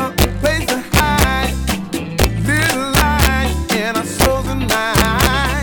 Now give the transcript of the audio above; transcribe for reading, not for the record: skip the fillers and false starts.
(no speech)